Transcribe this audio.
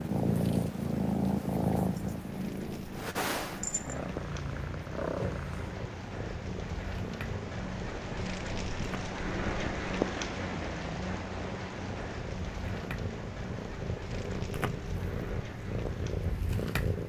(no speech)